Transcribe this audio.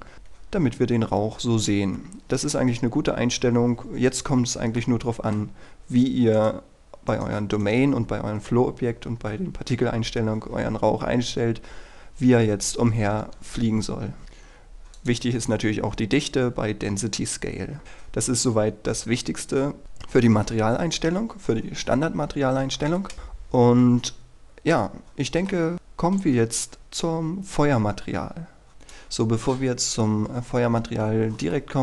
damit wir den Rauch so sehen. Das ist eigentlich eine gute Einstellung. Jetzt kommt es eigentlich nur darauf an, wie ihr bei euren Domain und bei eurem Flow-Objekt und bei den Partikeleinstellungen euren Rauch einstellt, wie er jetzt umherfliegen soll. Wichtig ist natürlich auch die Dichte bei Density Scale. Das ist soweit das Wichtigste für die Materialeinstellung, für die Standardmaterialeinstellung. Und ja, ich denke, kommen wir jetzt zum Feuermaterial. So, bevor wir jetzt zum Feuermaterial direkt kommen,